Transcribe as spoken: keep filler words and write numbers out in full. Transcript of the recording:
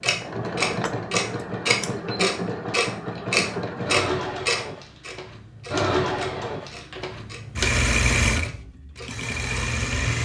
(no speech)